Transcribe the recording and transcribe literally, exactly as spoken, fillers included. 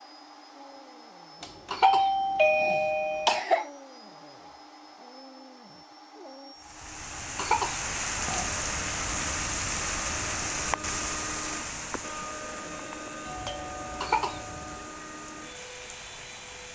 (no speech)